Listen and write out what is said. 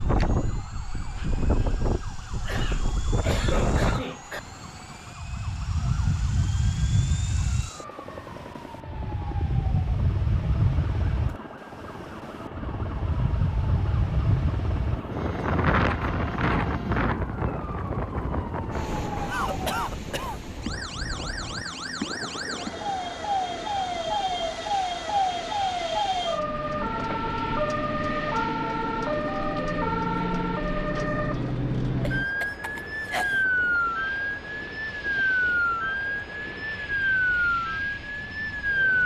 (no speech)